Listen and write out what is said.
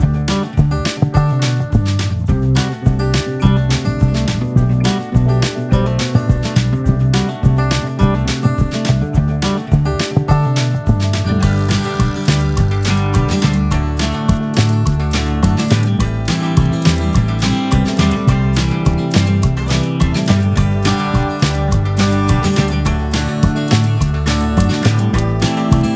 (no speech)